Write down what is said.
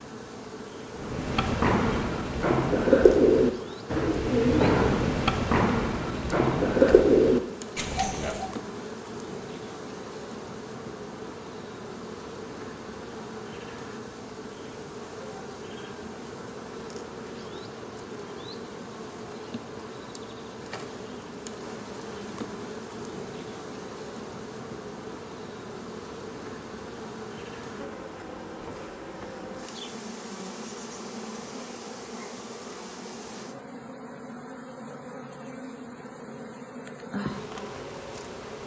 (no speech)